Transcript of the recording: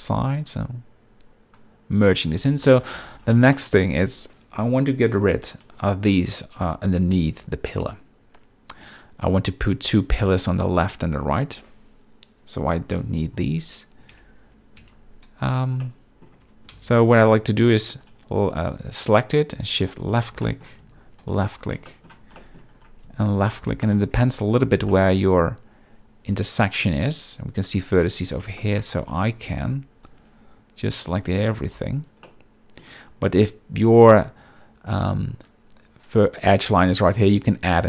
side. So merging this in. So the next thing is I want to get rid of these underneath the pillar. I want to put 2 pillars on the left and the right. So I don't need these. So what I like to do is select it and shift left click, and left click. And it depends a little bit where your intersection is. We can see vertices over here, so I can just select everything. But if your edge line is right here, you can add